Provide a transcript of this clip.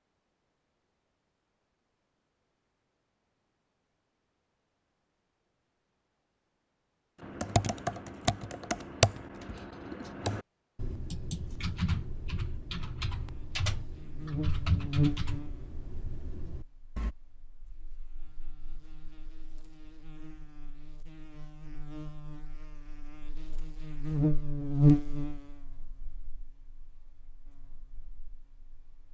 (no speech)